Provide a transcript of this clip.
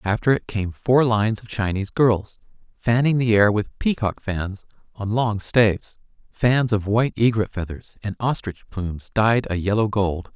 After it came 4 lines of Chinese girls, fanning the air with peacock fans on long staves. Fans of white egret feathers and ostrich plumes dyed a yellow gold.